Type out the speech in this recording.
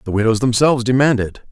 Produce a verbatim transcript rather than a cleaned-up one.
The widows themselves demanded,